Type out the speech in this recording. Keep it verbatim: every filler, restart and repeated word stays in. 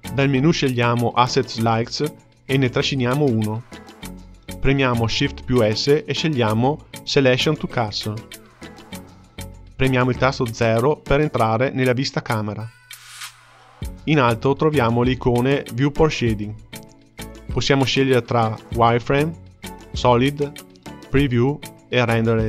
Dal menu scegliamo Asset Slides e ne trasciniamo uno. Premiamo Shift più S e scegliamo Selection to Cursor. Premiamo il tasto zero per entrare nella vista camera. In alto troviamo le icone Viewport Shading. Possiamo scegliere tra Wireframe, Solid, Preview e Rendered.